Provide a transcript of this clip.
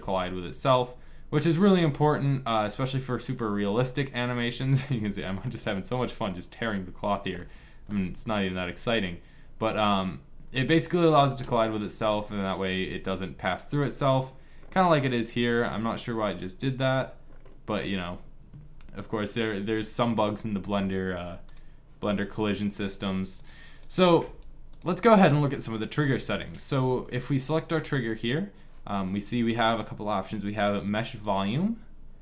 collide with itself, which is really important, especially for super realistic animations. You can see I'm just having so much fun just tearing the cloth here. I mean, it's not even that exciting, but it basically allows it to collide with itself, and that way it doesn't pass through itself, kind of like it is here. I'm not sure why it just did that, but you know, of course there's some bugs in the Blender collision systems. So let's go ahead and look at some of the trigger settings. So if we select our trigger here, we see we have a couple options. We have mesh volume,